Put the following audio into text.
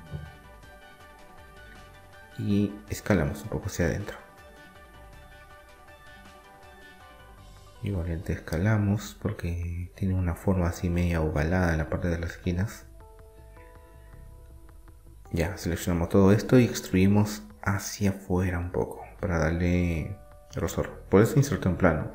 y escalamos un poco hacia adentro. Igualmente escalamos porque tiene una forma así media ovalada en la parte de las esquinas. Ya, seleccionamos todo esto y extruimos hacia afuera un poco para darle grosor. Por eso inserté un plano.